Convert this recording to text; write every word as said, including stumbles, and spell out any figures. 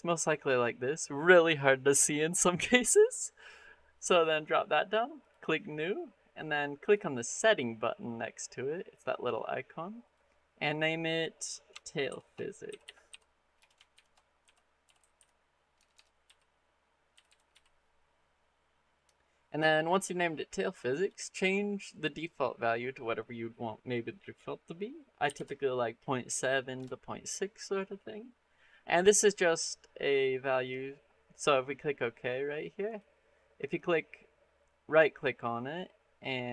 most likely like this. Really hard to see in some cases. So then drop that down, click new, and then click on the setting button next to it. It's that little icon. And name it Tailphasic. And then once you've named it Tailphasics, change the default value to whatever you'd want maybe the default to be. I typically like zero point seven to zero point six sort of thing. And this is just a value. So if we click OK right here, if you click right click on it and